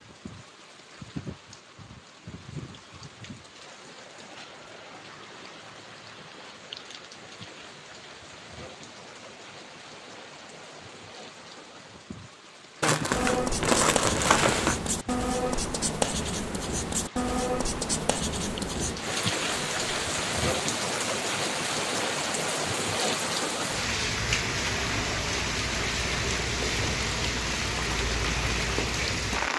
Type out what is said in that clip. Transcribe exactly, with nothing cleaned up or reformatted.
(no speech)